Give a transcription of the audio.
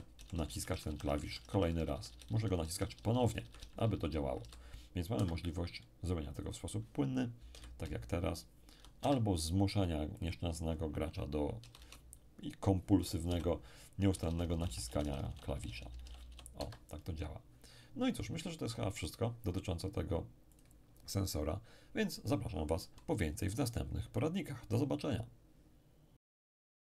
naciskać ten klawisz kolejny raz. Muszę go naciskać ponownie, aby to działało. Więc mamy możliwość zrobienia tego w sposób płynny, tak jak teraz, albo zmuszania nieszczęsnego gracza do kompulsywnego, nieustannego naciskania klawisza. O, tak to działa. No i cóż, myślę, że to jest chyba wszystko dotyczące tego sensora, więc zapraszam Was po więcej w następnych poradnikach. Do zobaczenia.